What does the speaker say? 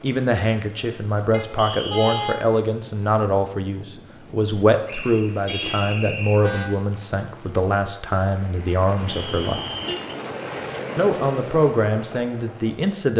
Even the handkerchief in my breast pocket, worn for elegance and not at all for use, was wet through by the time that moribund woman sank for the last time into the arms of her life. Note on the program saying that the incident